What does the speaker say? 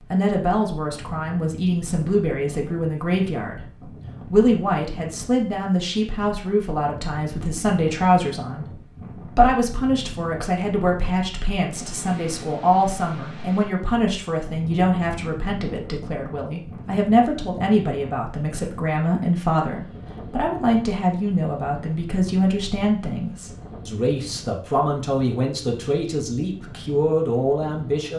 Annetta Bell's worst crime was eating some blueberries that grew in the graveyard. Willie White had slid down the sheep house roof a lot of times with his Sunday trousers on. But I was punished for it because I had to wear patched pants to Sunday school all summer, and when you're punished for a thing, you don't have to repent of it, declared Willie. I have never told anybody about them except Grandma and Father, but I would like to have you know about them because you understand things. Race the promontory whence the traitor's leap cured all ambition.